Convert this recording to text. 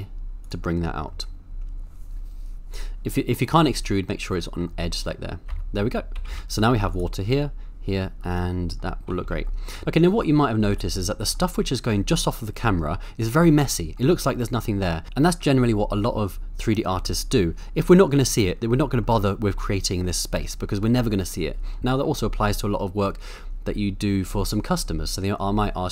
to bring that out. If you can't extrude, make sure it's on edge select there. There we go. So now we have water here, here, and that will look great. Okay, now what you might have noticed is that the stuff which is going just off of the camera is very messy. It looks like there's nothing there, and that's generally what a lot of 3D artists do. If we're not going to see it, we're not going to bother with creating this space because we're never going to see it. Now that also applies to a lot of work that you do for some customers. So they might ask